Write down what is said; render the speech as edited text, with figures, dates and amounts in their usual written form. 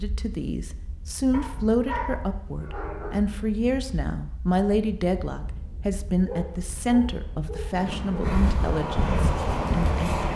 to these soon floated her upward, and for years now, my Lady Dedlock has been at the center of the fashionable intelligence and